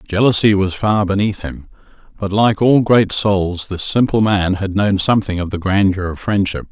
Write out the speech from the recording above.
Jealousy was far beneath him, but like all great souls, this simple man had known something of the grandeur of friendship.